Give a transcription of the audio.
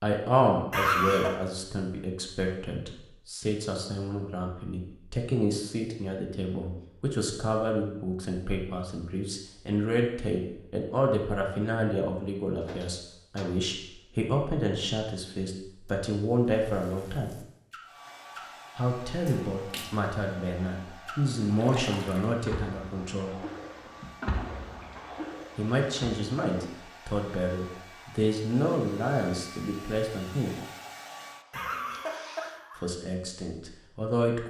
I am, as well as can be expected, said Sir Simon grumpily, taking his seat near the table, which was covered with books and papers and briefs and red tape and all the paraphernalia of legal affairs. I wish. He opened and shut his fist, but he won't die for a long time. How terrible, muttered Bernard. His emotions were not yet under control. He might change his mind, thought Beryl. There is no reliance to be placed on him. Was extinct, although it